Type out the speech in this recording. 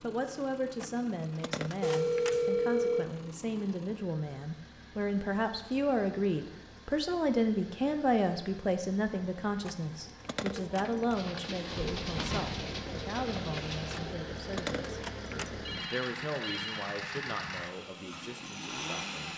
But whatsoever to some men makes a man, and consequently the same individual man, wherein perhaps few are agreed, personal identity can by us be placed in nothing but consciousness, which is that alone which makes what we call self, without involving us in great absurdities. There is no reason why I should not know of the existence of something